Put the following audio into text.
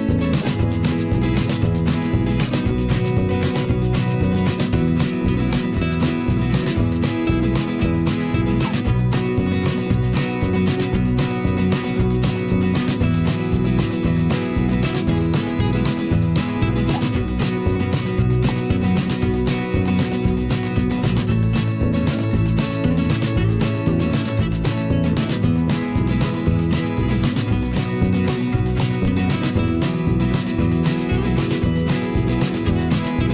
(no speech)